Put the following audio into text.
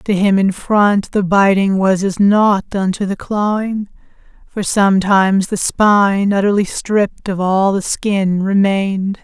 To him in front the biting was as naught unto the clawing, for sometimes the spine, utterly stripped of all the skin, remained,